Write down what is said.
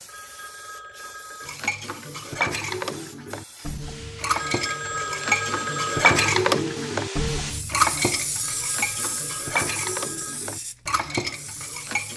(no speech)